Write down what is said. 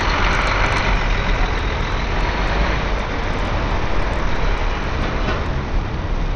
(no speech)